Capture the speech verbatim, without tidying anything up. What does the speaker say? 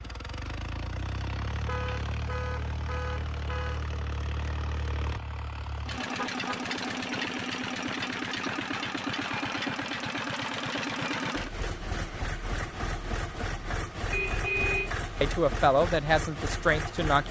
To a fellow that hasn't the strength to knock